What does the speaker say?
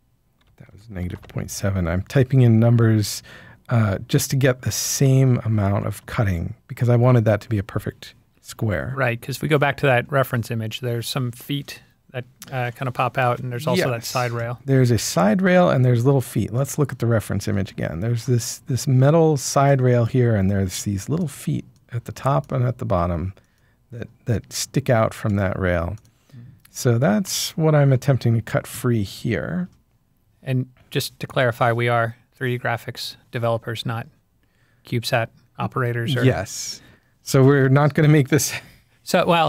That was negative 0.7. I'm typing in numbers just to get the same amount of cutting because I wanted that to be a perfect square. Right, because if we go back to that reference image, there's some feet that kind of pop out, and there's also that side rail. There's a side rail and there's little feet. Let's look at the reference image again. There's this metal side rail here, and there's these little feet at the top and at the bottom that stick out from that rail. So that's what I'm attempting to cut free here. And just to clarify, we are 3D graphics developers, not CubeSat operators. Yes. So we're not going to make this. So, well,